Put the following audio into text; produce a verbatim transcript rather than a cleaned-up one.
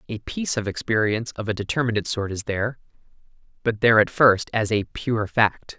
A piece of experience of a determinate sort is there, but there at first as a pure fact.